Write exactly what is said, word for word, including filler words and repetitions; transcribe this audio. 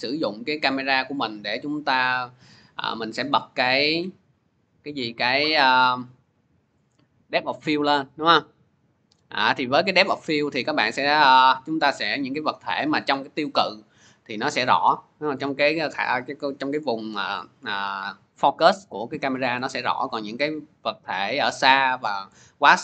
sử dụng cái camera của mình để chúng ta à, mình sẽ bật cái cái gì cái uh, depth of field lên, đúng không? À, thì với cái depth of field thì các bạn sẽ uh, chúng ta sẽ những cái vật thể mà trong cái tiêu cự thì nó sẽ rõ, trong cái, cái trong cái vùng uh, uh, focus của cái camera nó sẽ rõ, còn những cái vật thể ở xa và quá